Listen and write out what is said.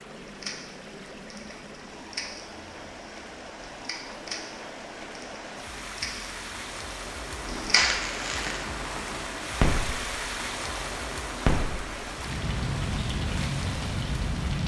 (no speech)